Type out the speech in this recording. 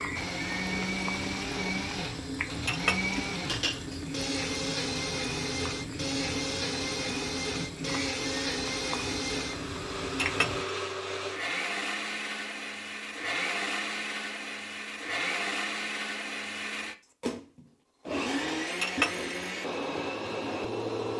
(no speech)